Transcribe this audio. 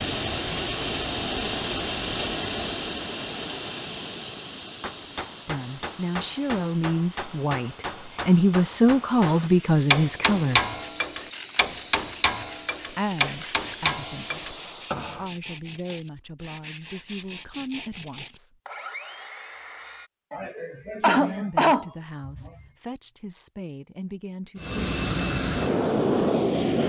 Now Shiro means white, and he was so called because of his color. And Agatha, I shall be very much obliged if you will come at once. He ran back to the house, fetched his spade, and began to dig.